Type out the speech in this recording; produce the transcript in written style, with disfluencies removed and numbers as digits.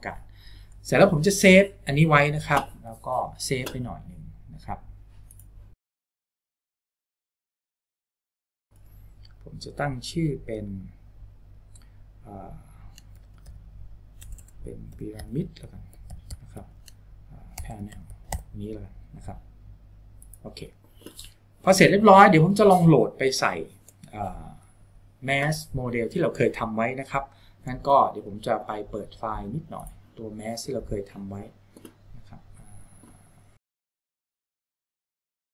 กันเสร็จแล้วผมจะเซฟอันนี้ไว้นะครับแล้วก็เซฟไปหน่อยนึงนะครับผมจะตั้งชื่อเป็นพีระมิดแล้วกันนะครับแพนเนลนี้เลยนะครับโอเคพอเสร็จเรียบร้อยเดี๋ยวผมจะลองโหลดไปใส่mass model ที่เราเคยทำไว้นะครับงั้นก็เดี๋ยวผมจะไปเปิดไฟล์นิดหน่อยตัว mass ที่เราเคยทำไว้นะครับ